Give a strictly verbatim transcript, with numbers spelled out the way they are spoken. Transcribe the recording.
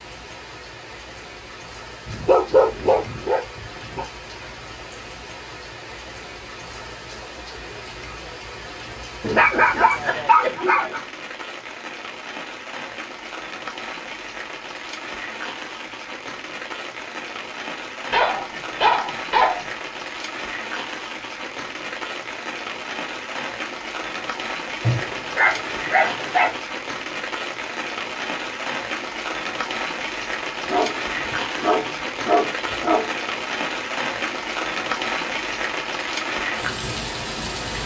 (no speech)